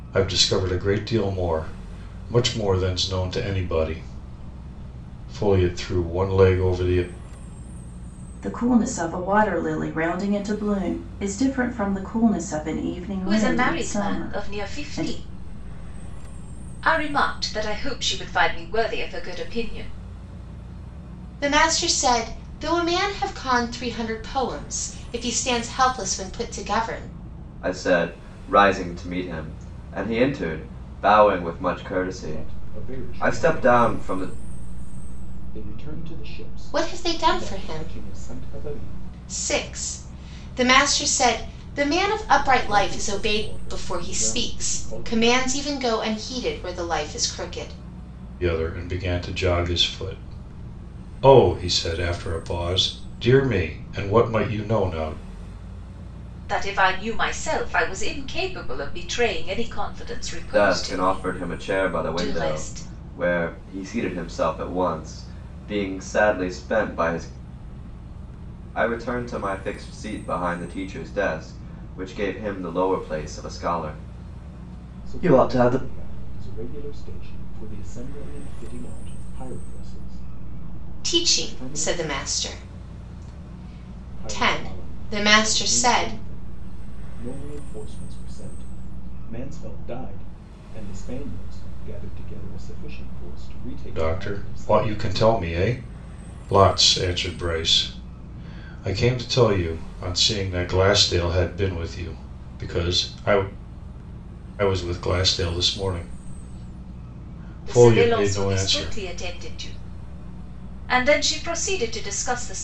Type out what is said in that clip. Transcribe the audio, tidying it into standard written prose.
I've discovered a great deal more, much more than's known to anybody. Foliate threw one leg over the... The coolness of a water lily rounding into bloom is different from the coolness of an evening wind in summer. Who is a married man of near 50. I remarked that I hoped she would find me worthy of her good opinion. The master said, though a man have conned 300 poems, if he stands helpless when put to govern. I said, rising to meet him, and he entered, bowing with much courtesy. I stepped down from the... They returned to the ships. What have they done for him? 6. The master said, the man of upright life is obeyed before he speaks. Commands even go unheeded where the life is crooked. The other, and began to jog his foot. Oh, he said after a pause, dear me, and what might you know now? That if I knew myself, I was incapable of betraying any confidence reposed in me. Dusk offered him a chair by the window, where he seated himself at once, being sadly spent by his... I returned to my fixed seat behind the teacher's desk, which gave him the lower place of a scholar. You ought to have the... It's a regular station for the assembling and fitting out pirate vessels. Teaching, said the master. 10. The master said, no reinforcements were sent. Mansfeld died, and the Spaniards gathered together a sufficient force to retake... Doctor, what you can tell me, eh? Lots, answered Bryce. I came to tell you, on seeing that Glassdale had been with you, because I was with Glassdale this morning. Foliate made no answer. And then she proceeded to discuss the